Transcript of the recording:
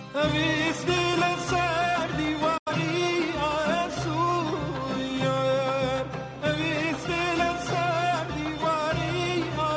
(no speech)